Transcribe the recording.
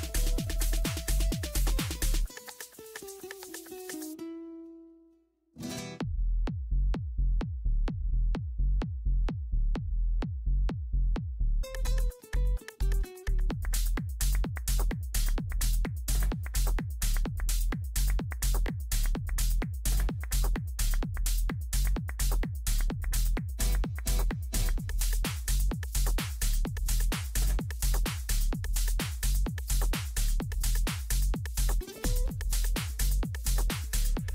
(no speech)